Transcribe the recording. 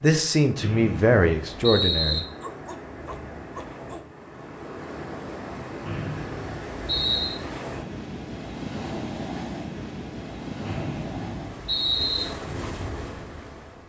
This seemed to me very extraordinary.